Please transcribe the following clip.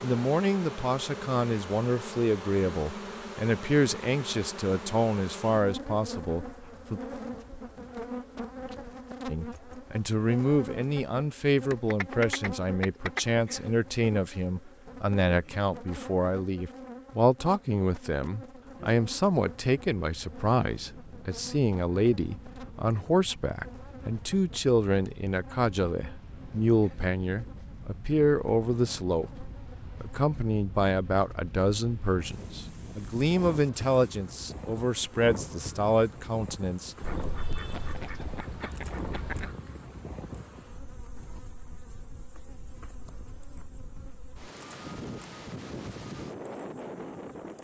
In the morning the Pasha Khan is wonderfully agreeable, and appears anxious to atone as far as possible for and to remove any unfavourable impressions I may perchance entertain of him on that account before I leave. While talking with them, I am somewhat taken by surprise at seeing a lady on horseback and 2 children in a kajaveh mule pannier appear over the slope, accompanied by about a dozen Persians. A gleam of intelligence overspreads the stolid countenance